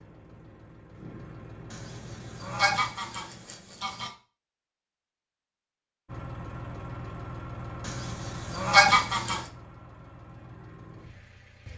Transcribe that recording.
(no speech)